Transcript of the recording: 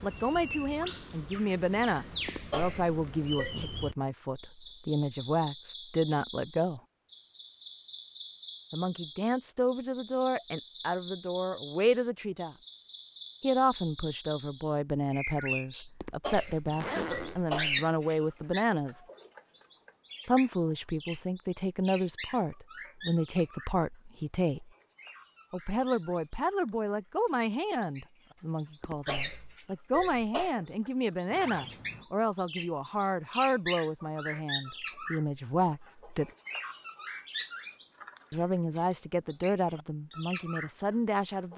Let go my 2 hands and give me a banana, or else I will give you a kick with my foot." The image of wax did not let go. The monkey danced over to the door and out of the door, away to the treetop. He had often pushed over boy banana peddlers, upset their baskets, and then run away with the bananas. Some foolish people think they take another's part when they take the part he takes. "Oh, peddler boy, let go my hand," the monkey called out. "Let go my hand and give me a banana, or else I'll give you a hard, hard blow with my other hand." The image of wax did. Rubbing his eyes to get the dirt out of them, the monkey made a sudden dash out of the